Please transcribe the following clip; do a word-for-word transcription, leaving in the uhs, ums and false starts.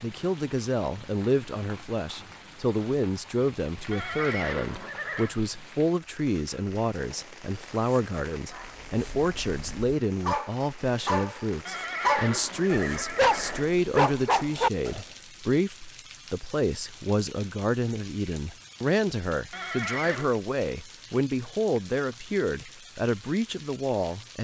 They killed the gazelle and lived on her flesh, till the winds drove them to a third island, which was full of trees and waters, and flower gardens, and orchards laden with all fashion of fruits, and streams strayed under the tree shade. Brief, the place was a Garden of Eden. Ran to her to drive her away, when behold there appeared at a breach of the wall